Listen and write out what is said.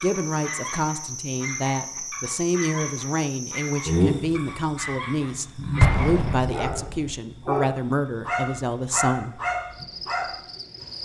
Gibbon writes of Constantine that the same year of his reign in which he convened the Council of Nice was polluted by the execution, or rather murder, of his eldest son.